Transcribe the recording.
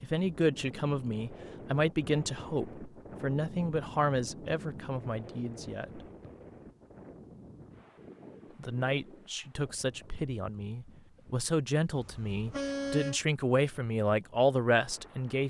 If any good should come of me, I might begin to hope, for nothing but harm has ever come of my deeds yet. The night she took such pity on me, was so gentle to me, didn't shrink away from me like all the rest, and gave